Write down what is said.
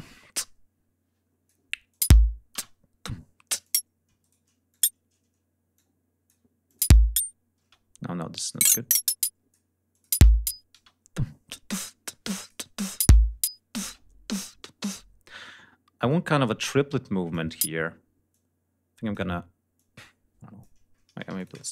No, this is not good. I want kind of a triplet movement here. I think I'm gonna, I don't know, maybe let's